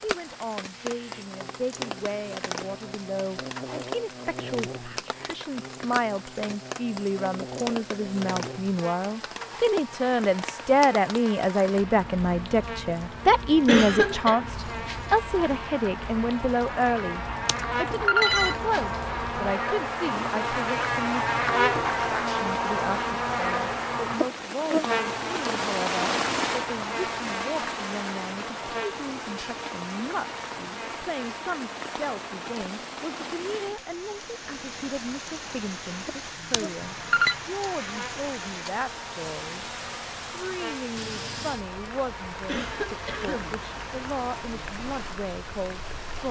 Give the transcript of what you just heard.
He went on, gazing in a vacant way at the water below, an ineffectual, patrician smile playing feebly round the corners of his mouth meanwhile. Then he turned and stared at me as I lay back in my deck chair. That evening, as it chanced, Elsie had a headache and went below early. I didn't know how it was, but I could see I possessed some mysterious passion for the Arctic side. But most of all, I was feeling, however, that the witty, walking young man with a pleasing complexion must be playing some stealthy game was the demeanour and mental attitude of Mr. Higginson, the courier. George told me that story. Screamingly funny, wasn't it? The law in its blunt way called